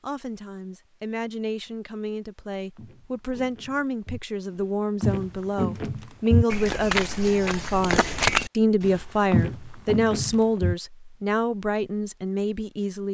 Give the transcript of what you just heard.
Oftentimes, imagination coming into play would present charming pictures of the warm zone below, mingled with others near and far, seen to be a fire that now smoulders, now brightens, and may be easily